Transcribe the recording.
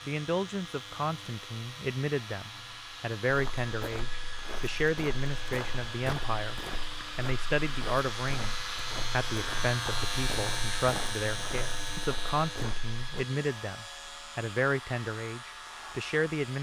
The indulgence of Constantine admitted them, at a very tender age, to share the administration of the empire, and they studied the art of reigning, at the expense of the people entrusted to their care. The indulgence of Constantine admitted them, at a very tender age, to share the administration